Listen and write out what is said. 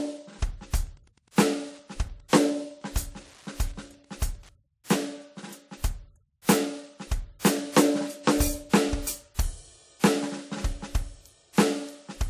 (no speech)